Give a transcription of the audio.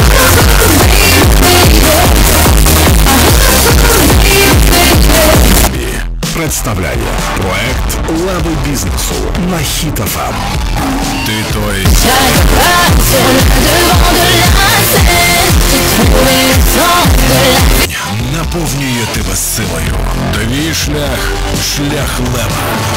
Представляет проект «Лави бизнесу» на Hit FM. Ты то есть... наповнює тебе силою. Твій шлях – шлях лева.